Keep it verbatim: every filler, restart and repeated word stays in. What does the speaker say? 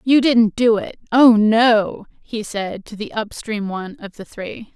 You didn't do it. Oh, no, he said to the upstream one of the three.